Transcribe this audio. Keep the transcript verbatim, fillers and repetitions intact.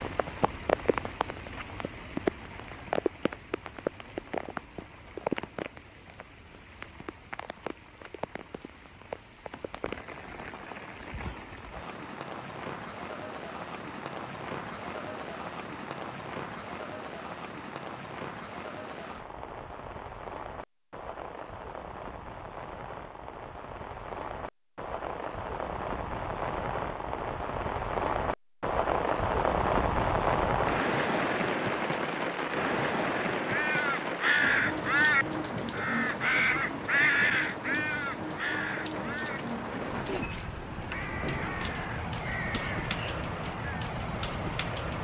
(no speech)